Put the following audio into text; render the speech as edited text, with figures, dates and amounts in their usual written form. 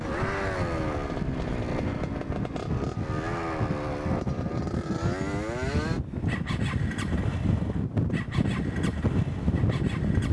(no speech)